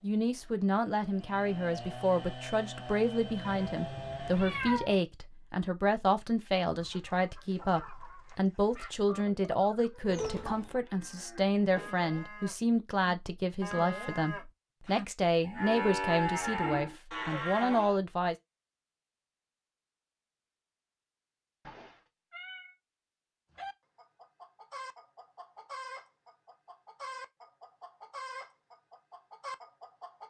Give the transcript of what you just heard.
Eunice would not let him carry her as before, but trudged bravely behind him, though her feet ached and her breath often failed as she tried to keep up, and both children did all they could to comfort and sustain their friend, who seemed glad to give his life for them. Next day, neighbours came to see the waif, and one and all advised